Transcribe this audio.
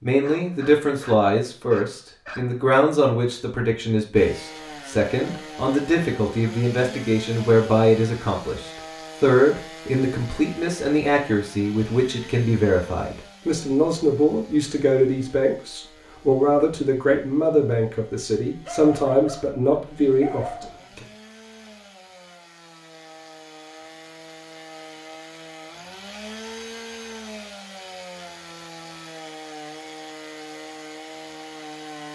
Mainly, the difference lies, first, in the grounds on which the prediction is based. Second, on the difficulty of the investigation whereby it is accomplished. Third, in the completeness and the accuracy with which it can be verified. Mr. Nosnibor used to go to these banks, or rather to the great mother bank of the city, sometimes but not very often.